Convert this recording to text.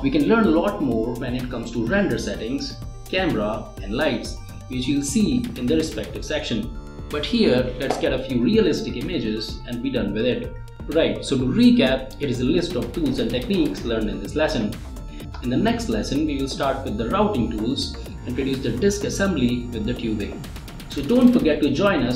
We can learn a lot more when it comes to render settings, camera and lights, which you'll see in the respective section. But here, let's get a few realistic images and be done with it. Right, so to recap, it is a list of tools and techniques learned in this lesson. In the next lesson, we will start with the routing tools and produce the disk assembly with the tubing. So don't forget to join us